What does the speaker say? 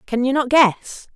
Can you not guess?